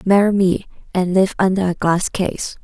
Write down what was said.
marry me, and live under a glass case.